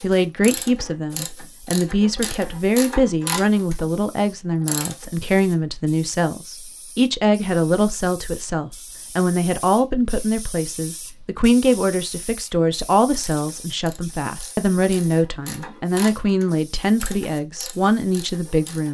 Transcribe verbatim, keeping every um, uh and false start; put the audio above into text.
He laid great heaps of them, and the bees were kept very busy running with the little eggs in their mouths and carrying them into the new cells. Each egg had a little cell to itself, and when they had all been put in their places, the queen gave orders to fix doors to all the cells and shut them fast. Had them ready in no time, and then the queen laid ten pretty eggs, one in each of the big rooms.